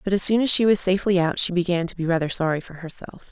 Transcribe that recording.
But as soon as she was safely out, she began to be rather sorry for herself.